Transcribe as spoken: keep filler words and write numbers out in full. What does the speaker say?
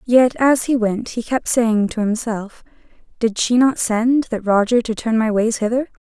Yet as he went he kept saying to himself, "Did she not send that Roger to turn my ways hither?